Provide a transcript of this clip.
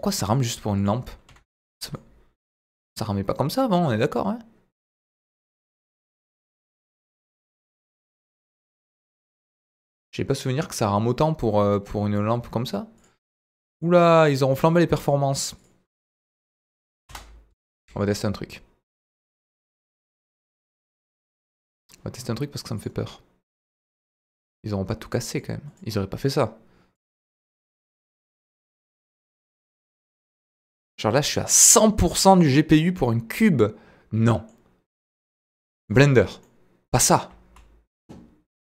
Pourquoi ça rame juste pour une lampe? Ça ramait pas comme ça avant, on est d'accord, hein? J'ai pas souvenir que ça rame autant pour une lampe comme ça. Oula, ils auront flambé les performances. On va tester un truc. On va tester un truc parce que ça me fait peur. Ils auront pas tout cassé quand même. Ils auraient pas fait ça. Genre là, je suis à 100% du GPU pour une cube. Non. Blender. Pas ça.